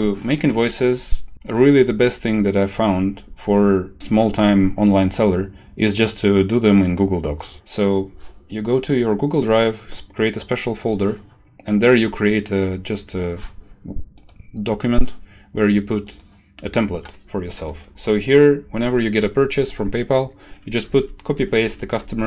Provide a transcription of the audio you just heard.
Making voices, really the best thing that I found for small-time online seller is just to do them in Google Docs. So you go to your Google Drive, create a special folder, and there you create just a document where you put a template for yourself. So here, whenever you get a purchase from PayPal, you just copy-paste the customer